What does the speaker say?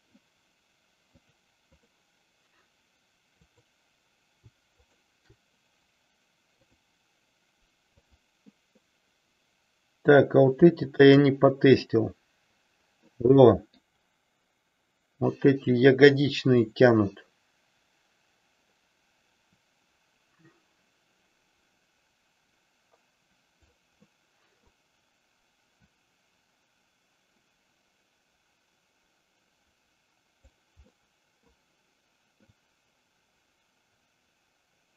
Так, а вот эти-то я не потестил. Во. Вот эти ягодичные тянут.